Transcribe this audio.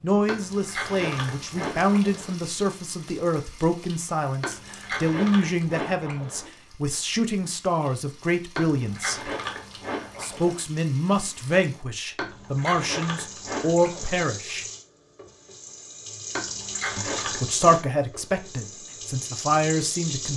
Noiseless flame which rebounded from the surface of the earth broke in silence, deluging the heavens with shooting stars of great brilliance. Spokesman must vanquish the Martians or perish. Which Sarka had expected, since the fires seemed to